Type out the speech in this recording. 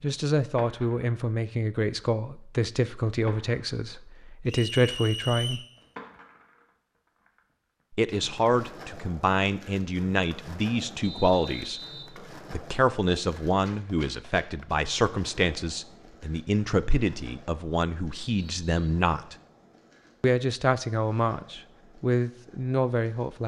Just as I thought we were in for making a great score, this difficulty overtakes us. It is dreadfully trying. It is hard to combine and unite these two qualities. The carefulness of one who is affected by circumstances and the intrepidity of one who heeds them not. We are just starting our march, with no very hopeful